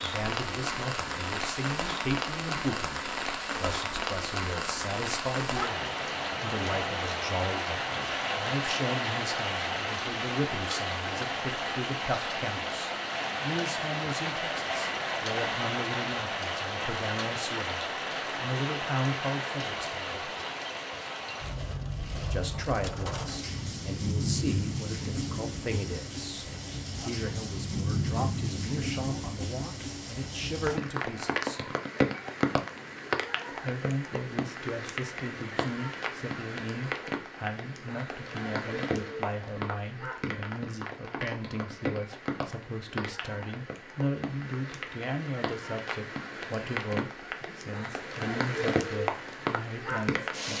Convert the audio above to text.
The band of this monkey who were singing, capering, and whooping, thus expressing their satisfied delight in the life of a jolly outlaw, knife shone in his hand, and they heard the ripping sound as it pricked through the tough canvas. News hangers in Texas lay upon the little mountains on the Pedernales River, in a little town called Fredericksburg. Just try it once, and you will see what a difficult thing it is. Peter Hildesmuller dropped his meerschaum on the walk, and it shivered into pieces. "Heaven is justice to the Jew," said Eileen, and, not taking ever to apply her mind to the musical painting she was supposed to be studying, nor indeed to any other subject whatever, since the news of their inheritance